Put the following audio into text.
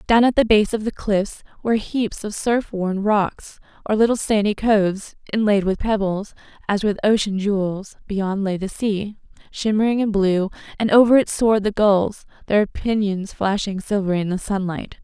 Down at the base of the cliffs were heaps of surf-worn rocks, or little sandy coves inlaid with pebbles, as with ocean jewels. Beyond lay the sea, shimmering in blue, and over it soared the gulls, their pinions flashing silvery in the sunlight.